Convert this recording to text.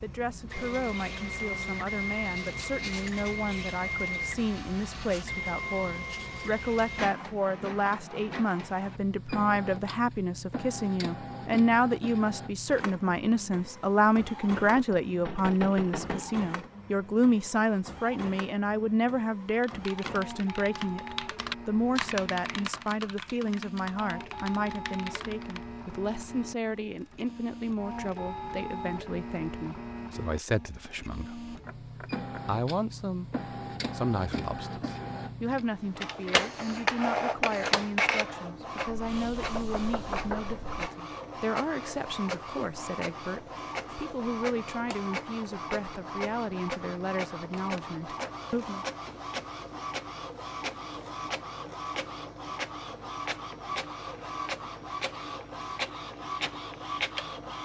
The dress of Perrault might conceal some other man, but certainly no one that I could have seen in this place without horror. Recollect that for the last 8 months I have been deprived of the happiness of kissing you, and now that you must be certain of my innocence, allow me to congratulate you upon knowing this casino. Your gloomy silence frightened me, and I would never have dared to be the first in breaking it. The more so that, in spite of the feelings of my heart, I might have been mistaken. With less sincerity and infinitely more trouble, they eventually thanked me. So I said to the fishmonger, I want some nice lobsters. You have nothing to fear, and you do not require any instructions, because I know that you will meet with no difficulty. There are exceptions, of course, said Egbert. People who really try to infuse a breath of reality into their letters of acknowledgement.